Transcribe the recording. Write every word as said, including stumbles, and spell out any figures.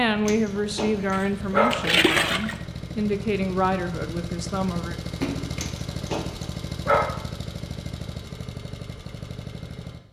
And we have received our information from, indicating riderhood with his thumb over it.